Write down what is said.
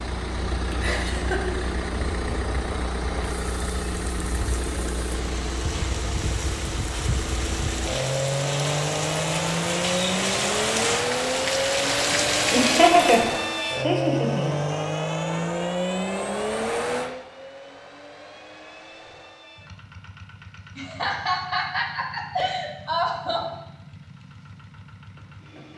(no speech)